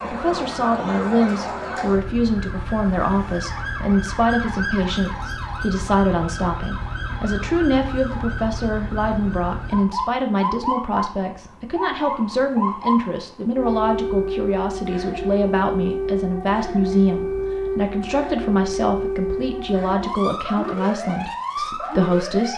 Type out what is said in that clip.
The professor saw that my limbs were refusing to perform their office, and in spite of his impatience, he decided on stopping. As a true nephew of the Professor Liedenbrock, and in spite of my dismal prospects, I could not help observing with interest the mineralogical curiosities which lay about me as in a vast museum, and I constructed for myself a complete geological account of Iceland. The hostess,